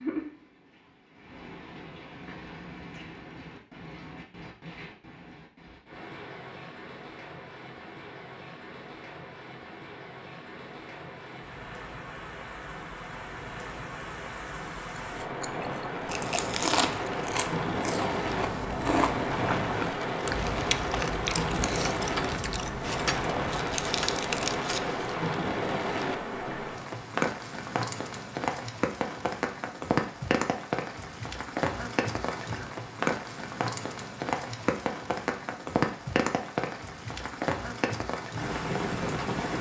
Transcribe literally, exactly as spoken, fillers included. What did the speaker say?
Okay.